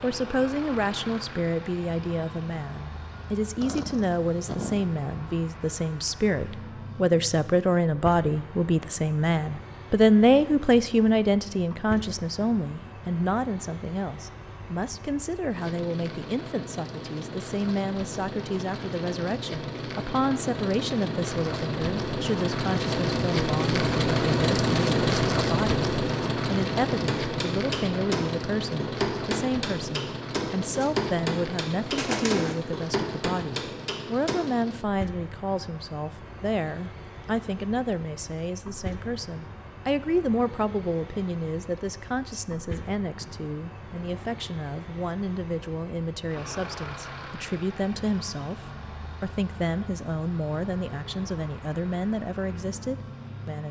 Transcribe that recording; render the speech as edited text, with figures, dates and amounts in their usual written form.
For supposing a rational spirit be the idea of a man, it is easy to know what is the same man, viz. the same spirit, whether separate or in a body, will be the same man. But then they who place human identity in consciousness only, and not in something else, must consider how they will make the infant Socrates the same man with Socrates after the resurrection. Upon separation of this little finger, should this consciousness go along with the little finger and be the physical body, it is evident the little finger would be the person, the same person, and self then would have nothing to do with the rest of the body. Wherever a man finds what he calls himself, there, I think another may say, is the same person. I agree the more probable opinion is that this consciousness is annexed to, and the affection of, one individual immaterial substance, attribute them to himself, or think them his own more than the actions of any other men that ever existed. Man